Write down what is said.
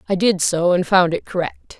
I did so and found it correct.